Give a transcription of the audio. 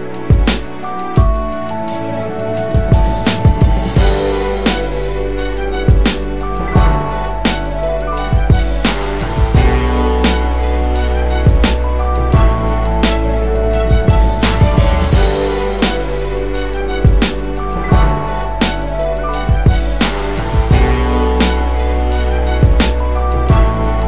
(no speech)